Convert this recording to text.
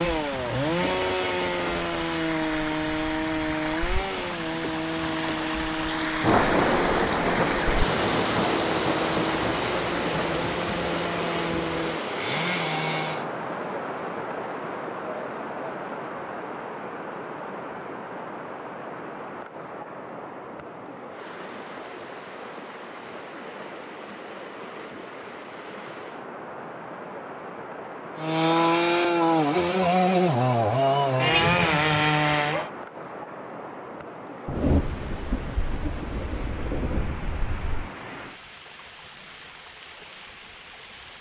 (no speech)